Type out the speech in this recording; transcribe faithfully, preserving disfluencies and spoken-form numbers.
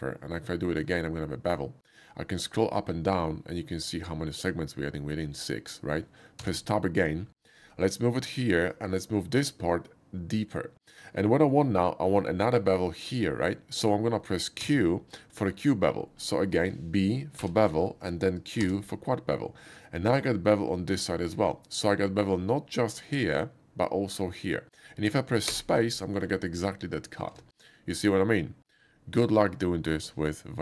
And if I do it again, I'm going to have a bevel. I can scroll up and down, and you can see how many segments we're getting. We're getting six, right? Press tab again. Let's move it here, and let's move this part deeper. And what I want now, I want another bevel here, right? So I'm going to press Q for a Q bevel. So again, B for bevel, and then Q for quad bevel. And now I got bevel on this side as well. So I got bevel not just here, but also here. And if I press space, I'm going to get exactly that cut. You see what I mean? Good luck doing this with